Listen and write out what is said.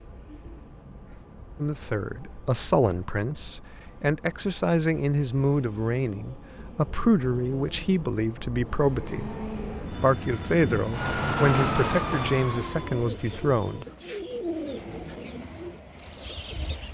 William III, a sullen prince, and exercising in his mood of reigning a prudery which he believed to be probity. Barkilphedro, when his protector James II was dethroned,